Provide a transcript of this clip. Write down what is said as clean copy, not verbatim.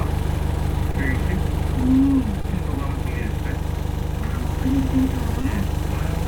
(no speech)